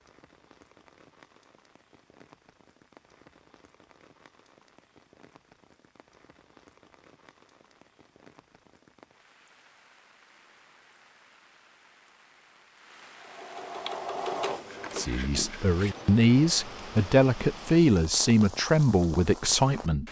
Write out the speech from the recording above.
These Pyrenees, her delicate feelers seem a tremble with excitement.